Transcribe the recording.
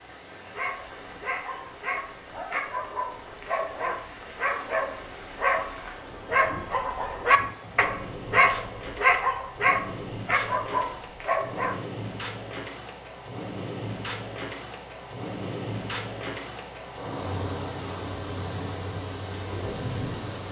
(no speech)